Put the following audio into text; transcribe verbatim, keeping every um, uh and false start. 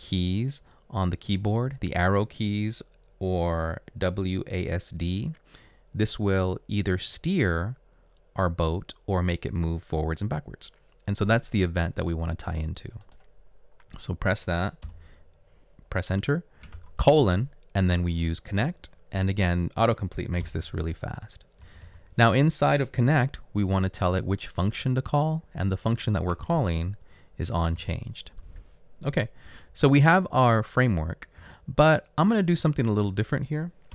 keys on the keyboard, the arrow keys or W A S D, this will either steer our boat or make it move forwards and backwards. And so that's the event that we want to tie into. So press that, press enter, colon, and then we use connect. And again, autocomplete makes this really fast. Now inside of connect, we want to tell it which function to call, and the function that we're calling is onChanged. Okay, so we have our framework, but I'm going to do something a little different here.